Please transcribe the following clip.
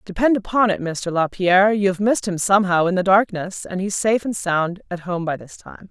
Depend upon it, Mr. Lapierre, you have missed him somehow in the darkness, and he's safe and sound at home by this time.